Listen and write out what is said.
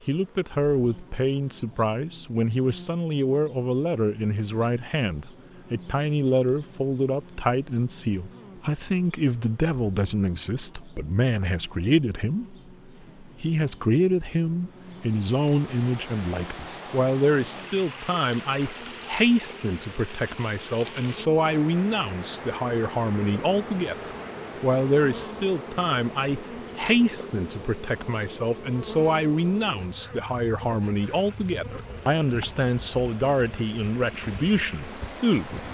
He looked at her with pained surprise when he was suddenly aware of a letter in his right hand, a tiny letter folded up tight and sealed. "I think if the devil doesn't exist, but man has created him, he has created him in his own image and likeness. While there is still time, I hasten to protect myself, and so I renounce the higher harmony altogether. While there is still time, I hasten to protect myself, and so I renounce the higher harmony altogether. I understand solidarity in retribution, too.